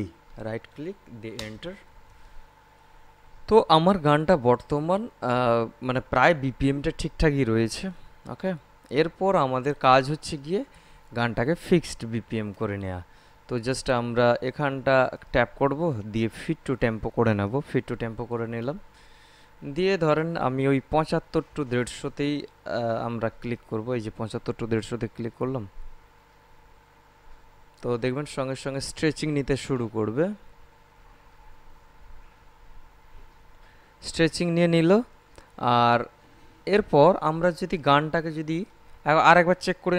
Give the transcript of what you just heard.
Right click দিয়ে enter. তো আমার গানটা বর্তমান মানে প্রায় বিপিএমটা ঠিকঠাকই রয়েছে। ওকে, এরপর আমাদের কাজ হচ্ছে গিয়ে গানটাকে ফিক্সড বিপিএম করে নেওয়া। তো জাস্ট আমরা এখানটা ট্যাপ করব, দিয়ে ফিট টু টেম্পো করে নেব। ফিট টু টেম্পো করে নিলাম, দিয়ে ধরেন আমি ওই 75 to 150তেই আমরা ক্লিক করব। এই যে 75 to 150তে ক্লিক করলাম, তো দেখবেন সঙ্গে সঙ্গে স্ট্রেচিং নিতে শুরু করবে। স্ট্রেচিং নিয়ে নিল। আর এরপর আমরা যদি গানটাকে যদি আরেকবার চেক করে